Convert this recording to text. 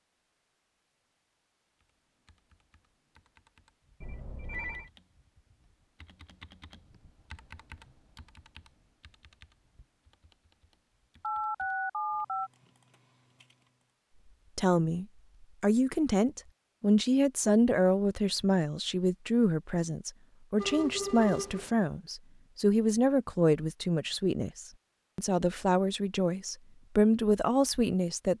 Tell me, are you content? When she had sunned Earl with her smiles, she withdrew her presence, or changed smiles to frowns, so he was never cloyed with too much sweetness. And saw the flowers rejoice, brimmed with all sweetness that